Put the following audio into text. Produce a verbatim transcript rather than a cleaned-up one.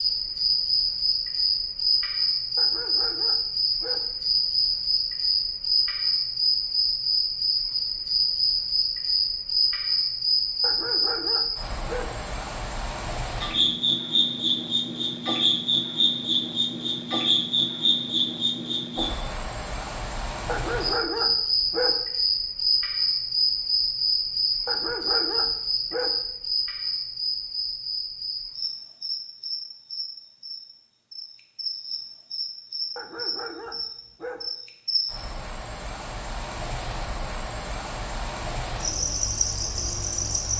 (no speech)